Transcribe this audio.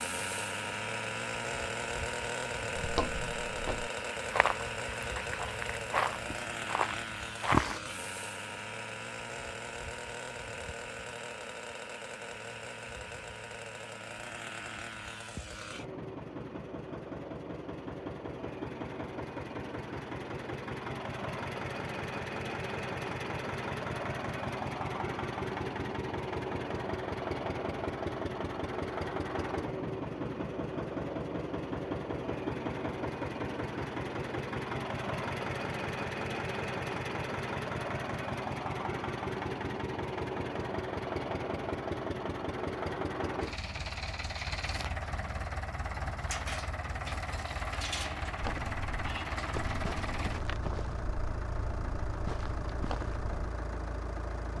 (no speech)